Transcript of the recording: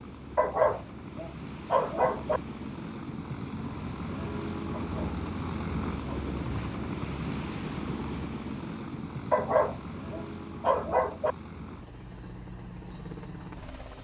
(no speech)